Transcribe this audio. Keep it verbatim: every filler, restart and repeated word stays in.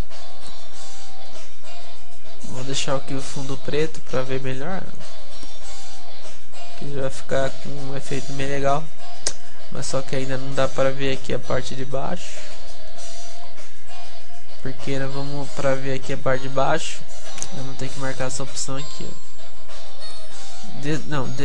Vou deixar aqui o fundo preto para ver melhor, que vai ficar com um efeito bem legal, mas só que ainda não dá para ver aqui a parte de baixo, porque nós vamos para ver aqui a parte de baixo, nós vamos ter que marcar essa opção aqui, ó. De, não,